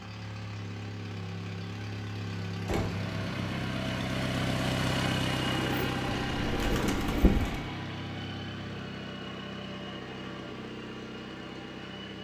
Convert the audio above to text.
(no speech)